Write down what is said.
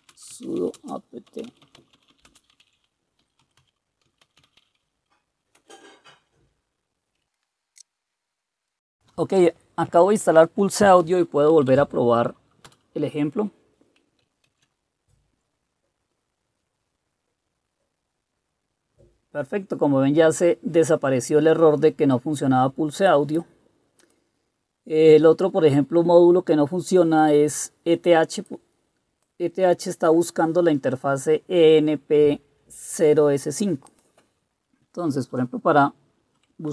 sudo apt Ok, acabo de instalar Pulse Audio y puedo volver a probar el ejemplo. Perfecto, como ven ya se desapareció el error de que no funcionaba Pulse Audio. El otro, por ejemplo, módulo que no funciona es ETH. ETH está buscando la interfase ENP0S5. Entonces, por ejemplo, para